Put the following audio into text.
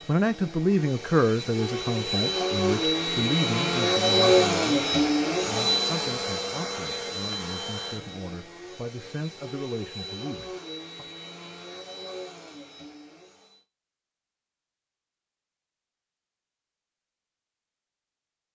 When an act of believing occurs, there is a context in which believing is when something can operate or live in a certain order by the sense of the relation of believing.